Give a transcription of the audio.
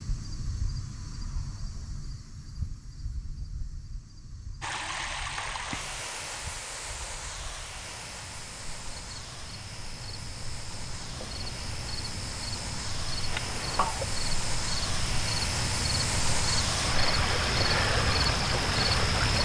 (no speech)